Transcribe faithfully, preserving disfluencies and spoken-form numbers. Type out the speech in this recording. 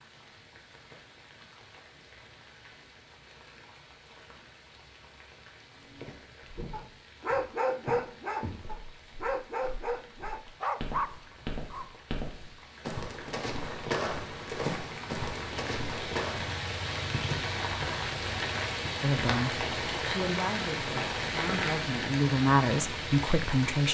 She invited for sound judgment in legal matters and quick penetration.